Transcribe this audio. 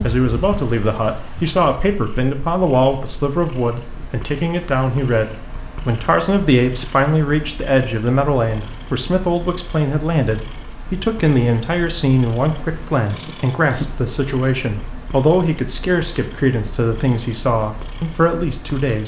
As he was about to leave the hut, he saw a paper pinned upon the wall with a sliver of wood, and taking it down he read, "When Tarzan of the Apes finally reached the edge of the meadowland where Smith Oldwick's plane had landed, he took in the entire scene in one quick glance and grasped the situation, although he could scarce give credence to the things he saw, for at least 2 days.